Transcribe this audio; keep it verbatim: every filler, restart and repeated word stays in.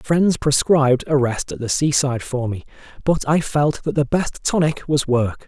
Friends prescribed a rest at the seaside for me, but I felt that the best tonic was work.